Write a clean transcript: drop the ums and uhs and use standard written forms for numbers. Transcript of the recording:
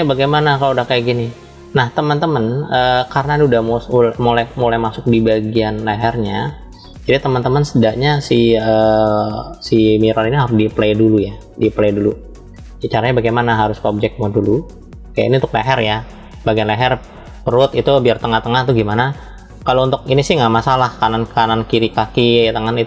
bagaimana kalau udah kayak gini? Nah teman-teman, karena udah mulai masuk di bagian lehernya, jadi teman-teman setidaknya si mirror ini harus di play dulu ya, caranya bagaimana? Harus ke object mode dulu. Oke, ini untuk leher ya, bagian leher, perut itu biar tengah-tengah tuh gimana. Kalau untuk ini sih nggak masalah, kanan kiri kaki tangan